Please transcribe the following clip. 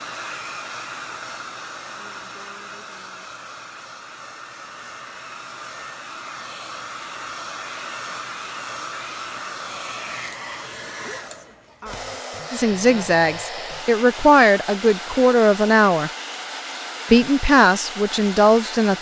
Using zigzags, it required a good quarter of an hour. Beaten Pass, which indulged in a